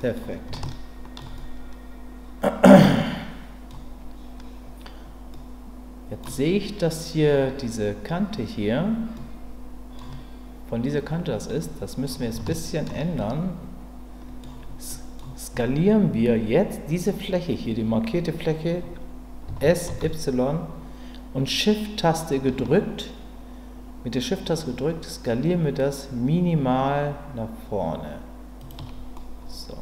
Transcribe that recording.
Perfekt. Jetzt sehe ich, dass hier diese Kante hier, von dieser Kante das ist, das müssen wir jetzt ein bisschen ändern. Skalieren wir jetzt diese Fläche hier, die markierte Fläche, SY und Shift-Taste gedrückt. Mit der Shift-Taste gedrückt skalieren wir das minimal nach vorne. So.